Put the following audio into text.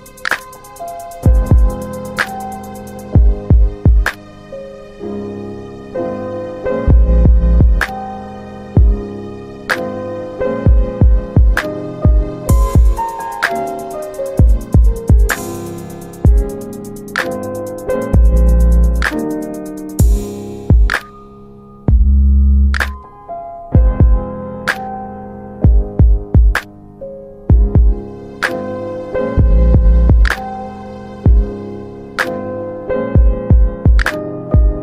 (no speech)